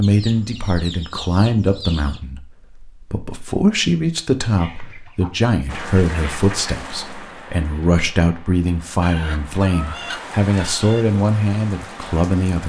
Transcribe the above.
The maiden departed and climbed up the mountain. But before she reached the top, the giant heard her footsteps and rushed out breathing fire and flame, having a sword in one hand and a club in the other.